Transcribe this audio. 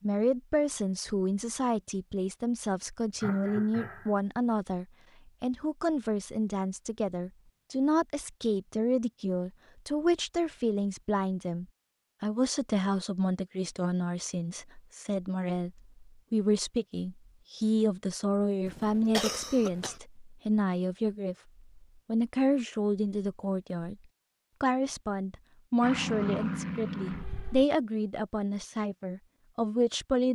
Married persons who in society place themselves continually near one another and who converse and dance together do not escape the ridicule to which their feelings blind them. "I was at the house of Monte Cristo on our sins," said Morrel. "We were speaking, he of the sorrow your family had experienced, and I of your grief, when a carriage rolled into the courtyard. Correspond more surely and secretly, they agreed upon a cipher, of which Polydore